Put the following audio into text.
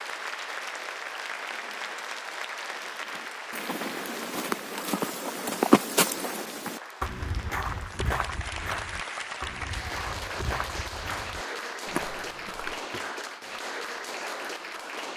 (no speech)